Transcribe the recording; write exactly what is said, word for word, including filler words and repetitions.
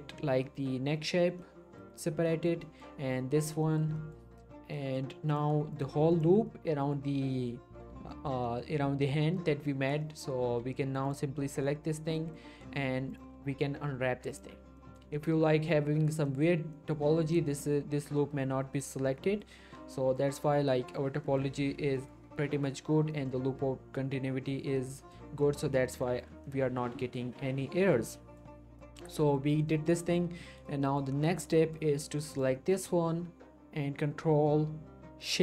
like the neck shape separated, and this one, and now the whole loop around the uh, around the hand that we made. So we can now simply select this thing and we can unwrap this thing. If you like having some weird topology, this is this loop may not be selected, so that's why like our topology is pretty much good and the loop of continuity is good, so that's why we are not getting any errors. So we did this thing, and now the next step is to select this one and control shift